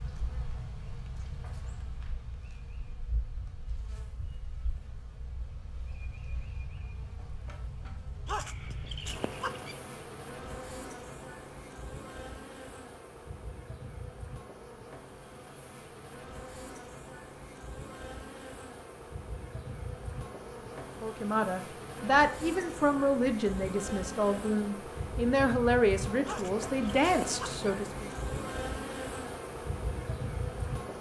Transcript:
Torquemada, that even from religion they dismissed all gloom. In their hilarious rituals, they danced, so to speak.